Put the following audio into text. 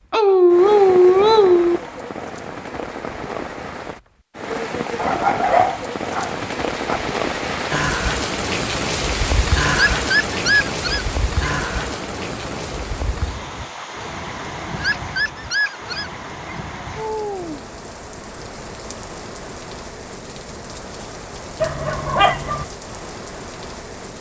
(no speech)